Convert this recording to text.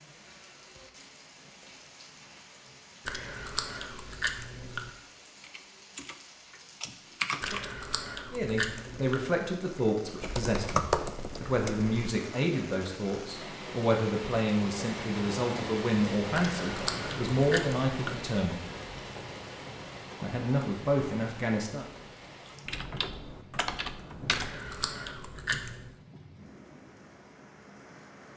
Clearly, they reflected the thoughts which possessed them, but whether the music aided those thoughts, or whether the playing was simply the result of a whim or fancy, was more than I could determine. I had enough of both in Afghanistan.